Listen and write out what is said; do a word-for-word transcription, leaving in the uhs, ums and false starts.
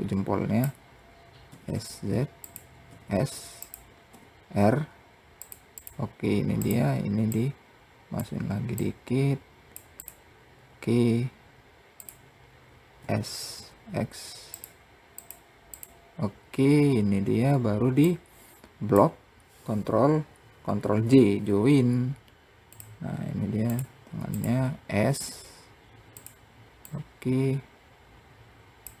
jempolnya S Z S R. Oke, ini dia, ini di masukin lagi dikit. Oke, S X. Oke, ini dia, baru di blok kontrol kontrol J join. Nah, ini dia tangannya S. Oke,